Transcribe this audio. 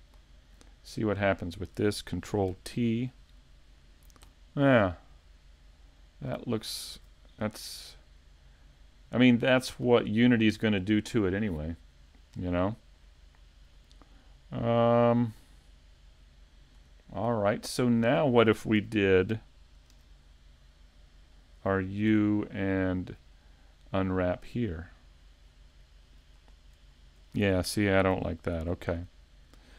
See what happens with this. Control T. Yeah. That's what Unity is going to do to it anyway, you know. All right, so now what if we did our U and unwrap here? Yeah, see, I don't like that. Okay.